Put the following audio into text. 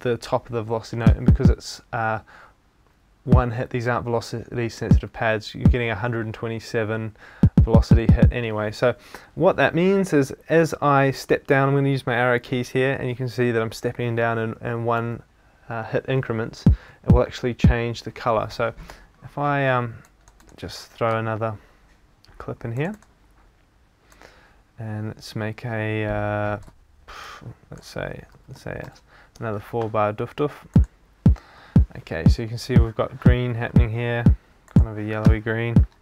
the top of the velocity note, and because it's one hit, these aren't velocity sensitive pads, you're getting 127 velocity hit anyway. So what that means is, as I step down, I'm going to use my arrow keys here, and you can see that I'm stepping down in one hit increments. It will actually change the color. So if I just throw another clip in here, and let's make a let's say another 4-bar doof doof. Okay, so you can see we've got green happening here, kind of a yellowy green.